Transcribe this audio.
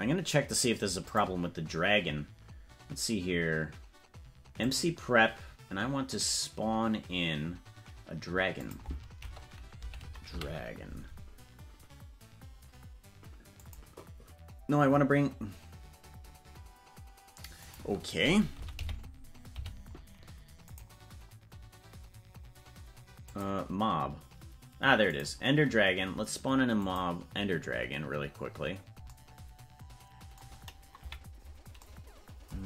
I'm going to check to see if there's a problem with the dragon. Let's see here. MC prep, and I want to spawn in a dragon. No, I want to bring... Okay. Mob. Ah, there it is. Ender Dragon. Let's spawn in a mob Ender Dragon really quickly.